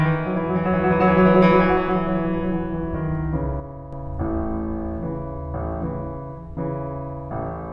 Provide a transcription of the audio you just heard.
(no speech)